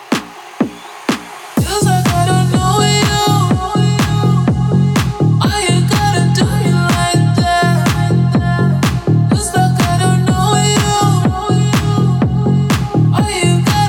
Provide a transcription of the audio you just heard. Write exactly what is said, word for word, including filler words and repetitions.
(no speech)